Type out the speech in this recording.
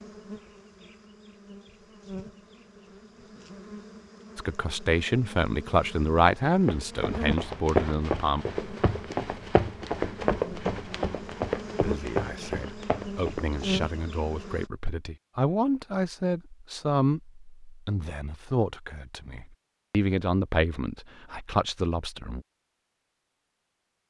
A crustacean firmly clutched in the right hand and Stonehenge supported in the palm. Busy, I said, opening and shutting a door with great rapidity. I want, I said, some... And then a thought occurred to me. Leaving it on the pavement, I clutched the lobster and